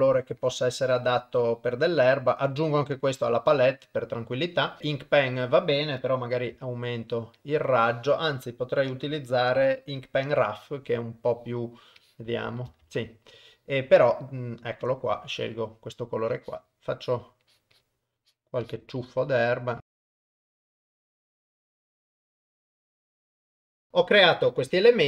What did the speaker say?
colore che possa essere adatto per dell'erba. Aggiungo anche questo alla palette per tranquillità. Ink pen va bene, però magari aumento il raggio, anzi potrei utilizzare ink pen rough che è un po' più, vediamo, sì, però eccolo qua, scelgo questo colore qua, faccio qualche ciuffo d'erba. Ho creato questi elementi